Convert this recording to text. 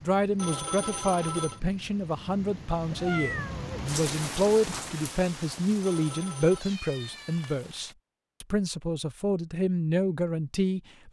Dryden was gratified with a pension of £100 a year, and was employed to defend his new religion both in prose and verse. His principles afforded him no guarantee